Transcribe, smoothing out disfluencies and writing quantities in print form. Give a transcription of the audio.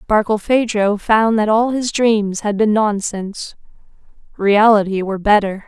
Barkilphedro found that all his dreams had been nonsense. Reality were better.